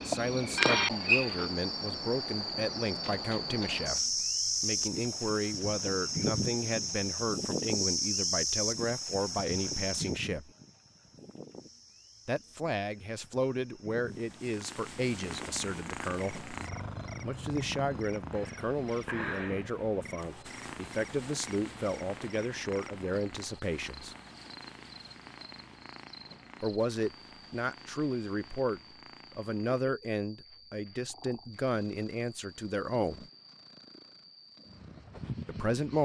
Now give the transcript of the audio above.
Silence of bewilderment was broken at length by Count Timashev, making inquiry whether nothing had been heard from England either by telegraph or by any passing ship. That flag has floated where it is for ages, asserted the colonel, much to the chagrin of both Colonel Murphy and Major Oliphant. The effect of the salute fell altogether short of their anticipations. Or was it not truly the report of another and a distant gun in answer to their own? The present moment